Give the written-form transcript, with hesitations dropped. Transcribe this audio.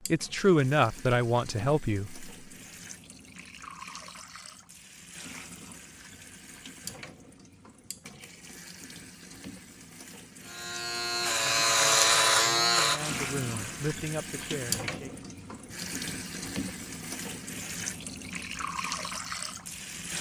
It's true enough that I want to help you. Around the room, lifting up the chair and shaking.